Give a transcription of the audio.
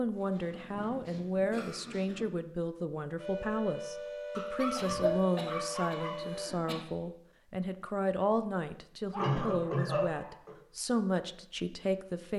and wondered how and where the stranger would build the wonderful palace. The princess alone was silent and sorrowful, and had cried all night till her pillow was wet, so much did she take the